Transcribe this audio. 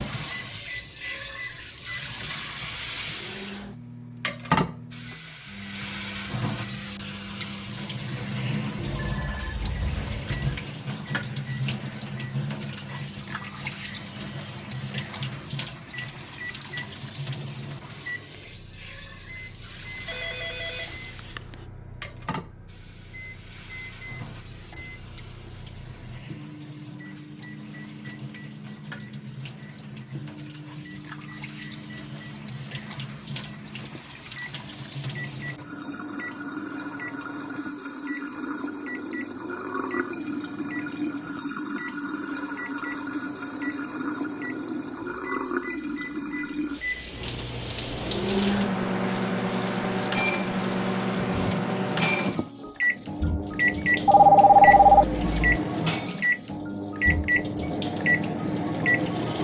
(no speech)